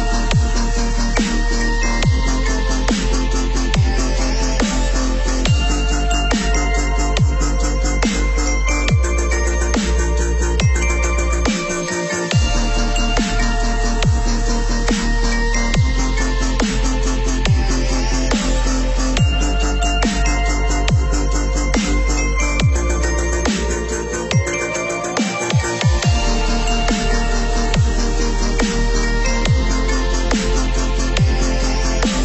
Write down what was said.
(no speech)